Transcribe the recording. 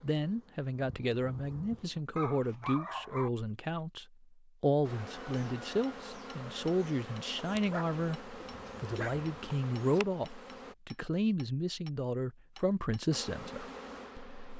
Then, having got together a magnificent cohort of dukes, earls, and counts, all in splendid silks, and soldiers in shining armour, the delighted king rode off to claim his missing daughter from Princess Zenza.